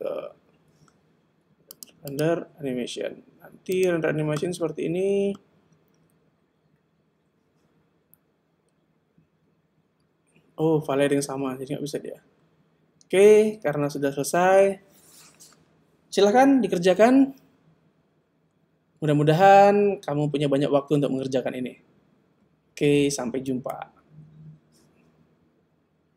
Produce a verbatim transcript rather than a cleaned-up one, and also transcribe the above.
Tuh. Render animation. Nanti render animation seperti ini. Oh, file yang sama, jadi nggak bisa dia. Oke, karena sudah selesai, silahkan dikerjakan. Mudah-mudahan kamu punya banyak waktu untuk mengerjakan ini. Oke, sampai jumpa.